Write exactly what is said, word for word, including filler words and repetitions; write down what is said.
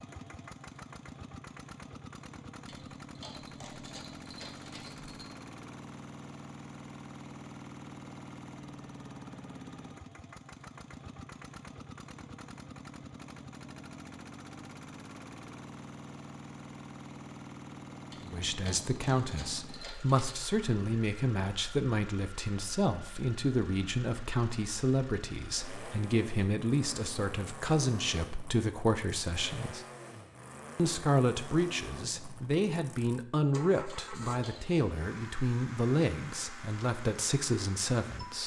Wished as the Countess, must certainly make a match that might lift himself into the region of county celebrities, and give him at least a sort of cousinship to the quarter sessions. In scarlet breeches, they had been unripped by the tailor between the legs and left at sixes and sevens.